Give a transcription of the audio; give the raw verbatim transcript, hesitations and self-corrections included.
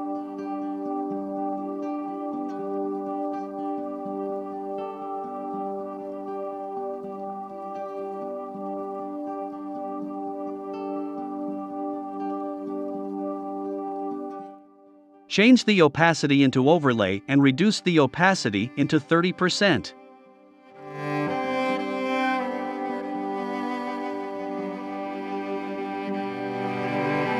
Change the opacity into overlay and reduce the opacity into thirty percent.